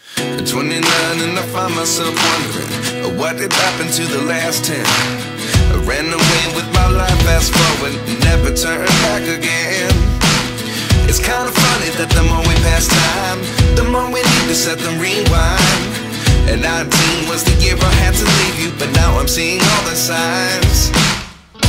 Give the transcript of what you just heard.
At 29 and I find myself wondering, what did happen to the last 10? I ran away with my life, fast forward, never turn back again. It's kind of funny that the more we pass time, the more we need to set them rewind. And 19 was the year I had to leave you, but now I'm seeing all the signs.